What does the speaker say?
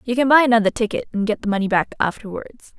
You can buy another ticket and get the money back afterwards.